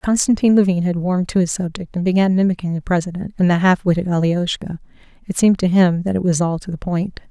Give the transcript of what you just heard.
Konstantin Levine had warmed to his subject and began mimicking the president and the half-witted Alioshka. It seemed to him that it was all to the point.